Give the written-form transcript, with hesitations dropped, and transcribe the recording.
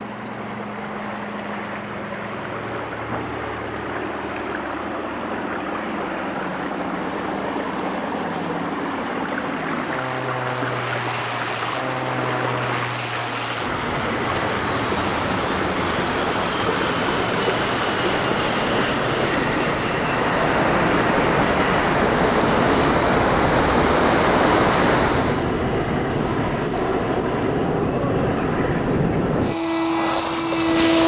(no speech)